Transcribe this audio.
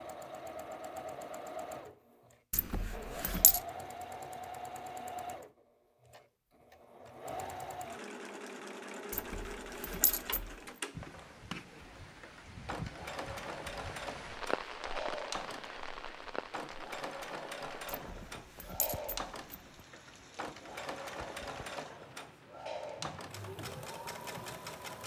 (no speech)